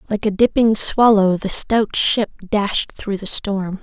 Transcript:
Like a dipping swallow, the stout ship dashed through the storm.